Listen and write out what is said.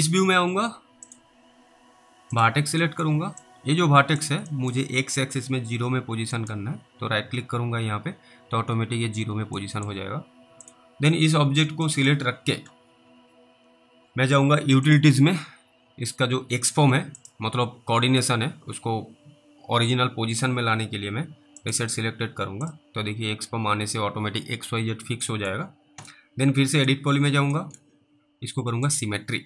इस व्यू में आऊँगा, वर्टेक्स सिलेक्ट करूँगा। ये जो वर्टेक्स है मुझे एक्स एक्सिस में 0 में पोजीशन करना है, तो राइट क्लिक करूँगा यहाँ पे, तो ऑटोमेटिक ये 0 में पोजीशन हो जाएगा। देन इस ऑब्जेक्ट को सिलेक्ट रख के मैं जाऊँगा यूटिलिटीज़ में, इसका जो एक्स फॉर्म है मतलब कोऑर्डिनेशन है उसको ओरिजिनल पोजीशन में लाने के लिए मैं रीसेट सिलेक्टेड करूँगा। तो देखिए एक्स फॉर्म आने से ऑटोमेटिक XYZ फिक्स हो जाएगा। देन फिर से एडिट पॉली में जाऊँगा, इसको करूँगा सिमेट्री।